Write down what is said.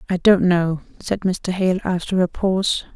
"I don't know," said Mr. Hale after a pause.